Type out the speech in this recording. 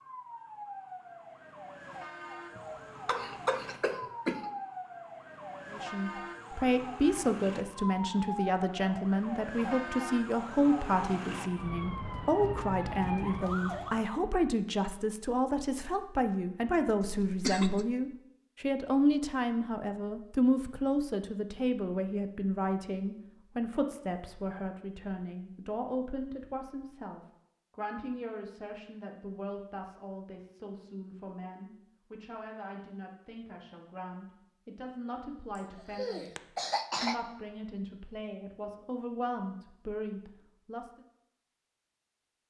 Pray be so good as to mention to the other gentlemen that we hope to see your whole party this evening. Oh, cried Anne eagerly, I hope I do justice to all that is felt by you, and by those who resemble you. She had only time, however, to move closer to the table where he had been writing, when footsteps were heard returning. The door opened, it was himself. Granting your assertion that the world does all this so soon for men, which however I do not think I shall grant, it does not apply to families. Do not bring it into play. It was overwhelmed, buried, lost